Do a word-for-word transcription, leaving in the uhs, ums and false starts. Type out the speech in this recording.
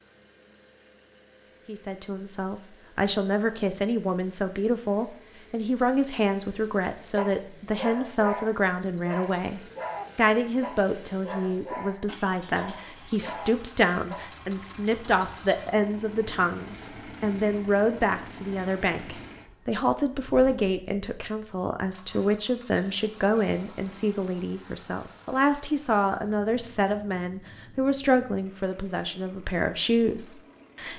he said to himself. "I shall never kiss any woman so beautiful," and he wrung his hands with regret, so that the hen fell to the ground and ran away. Guiding his boat till he was beside them, he stooped down and snipped off the ends of the tongues, and then rowed back to the other bank. They halted before the gate and took counsel as to which of them should go in and see the lady herself. At last he saw another set of men who were struggling for the possession of a pair of shoes.